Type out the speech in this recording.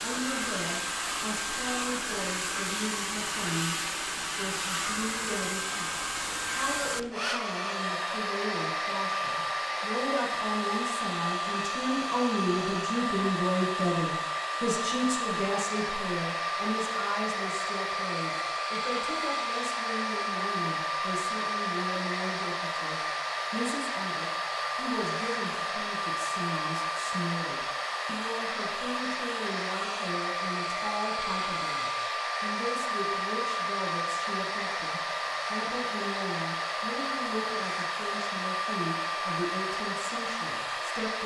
Power in the fan and the cooler faster. Roll up on one side and turn only the drooping gray feather. His cheeks were ghastly pale, and his eyes were still closed. If they took up less room than normal, they certainly were more difficult. Mrs. Abbott, who was given to perfect sounds, snorted. She wore her painted white hair in a tall pompadour, and this with rich velvets she affected. Abbott and Laura, made her look like a French marquis of the 18th century, stepped